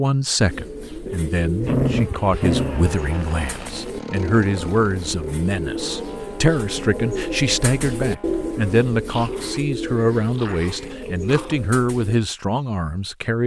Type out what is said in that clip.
1 second, and then she caught his withering glance and heard his words of menace. Terror-stricken, she staggered back, and then Lecoq seized her around the waist and, lifting her with his strong arms, carried